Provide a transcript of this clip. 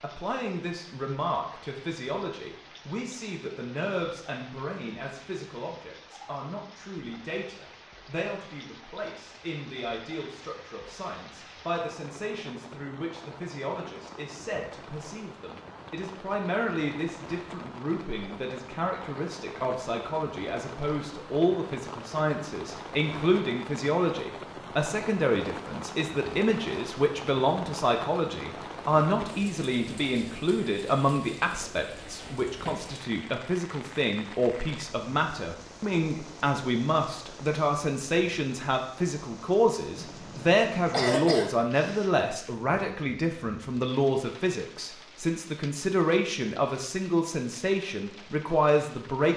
Applying this remark to physiology, we see that the nerves and brain as physical objects are not truly data. They are to be replaced in the ideal structure of science by the sensations through which the physiologist is said to perceive them. It is primarily this different grouping that is characteristic of psychology as opposed to all the physical sciences, including physiology. A secondary difference is that images which belong to psychology are not easily to be included among the aspects which constitute a physical thing or piece of matter. Assuming, as we must, that our sensations have physical causes, their causal laws are nevertheless radically different from the laws of physics, since the consideration of a single sensation requires the break